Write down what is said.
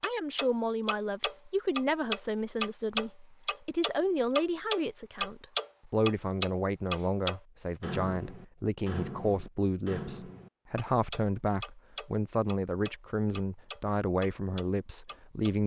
I am sure, Molly, my love, you could never have so misunderstood me. It is only on Lady Harriet's account." "Blowed if I'm going to wait no longer," says the giant, licking his coarse blue lips. Had half turned back, when suddenly the rich crimson died away from her lips, leaving